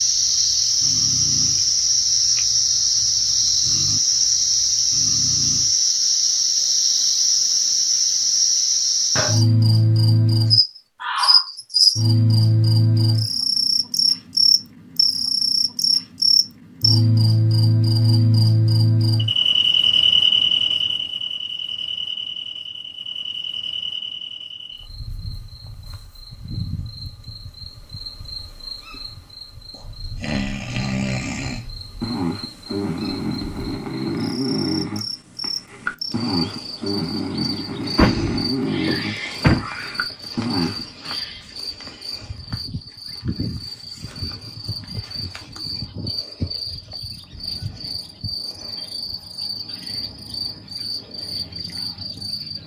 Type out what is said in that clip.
(no speech)